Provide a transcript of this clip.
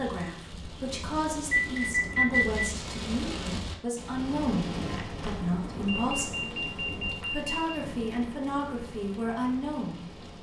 telegraph, which causes the East and the West to communicate, was unknown, but not impossible. Photography and phonography were unknown,